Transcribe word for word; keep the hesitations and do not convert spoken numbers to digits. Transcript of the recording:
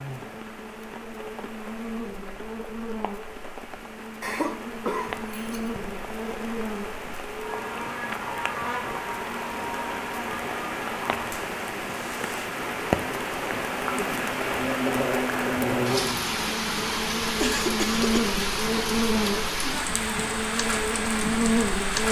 (no speech)